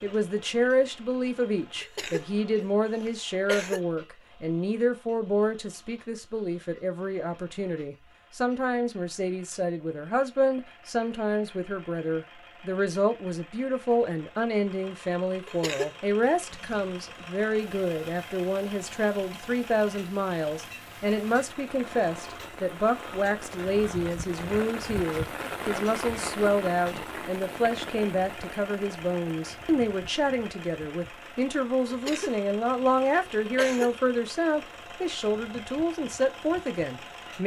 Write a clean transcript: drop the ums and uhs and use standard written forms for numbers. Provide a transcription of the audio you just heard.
It was the cherished belief of each that he did more than his share of the work, and neither forbore to speak this belief at every opportunity. Sometimes Mercedes sided with her husband, sometimes with her brother. The result was a beautiful and unending family quarrel. A rest comes very good after one has traveled 3,000 miles, and it must be confessed that Buck waxed lazy as his wounds healed. His muscles swelled out, and the flesh came back to cover his bones. And they were chatting together, with intervals of listening, and not long after, hearing no further sound, they shouldered the tools and set forth again.